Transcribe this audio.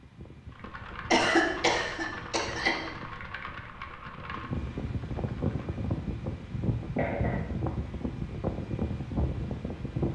(no speech)